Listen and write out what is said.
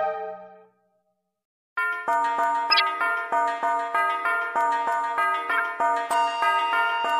(no speech)